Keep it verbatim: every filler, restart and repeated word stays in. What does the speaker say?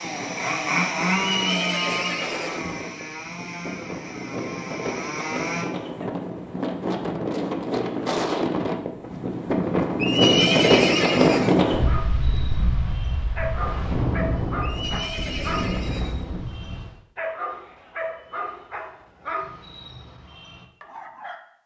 (no speech)